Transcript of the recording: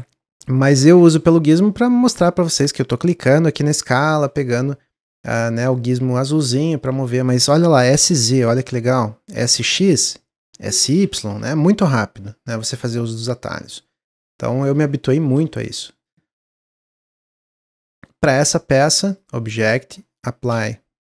Mas eu uso pelo gizmo para mostrar para vocês que eu tô clicando aqui na escala, pegando né, o gizmo azulzinho para mover. Mas olha lá, SZ, olha que legal. SX, SY, né? Muito rápido, né? Você fazer uso dos atalhos. Então eu me habituei muito a isso. Para essa peça, Object, Apply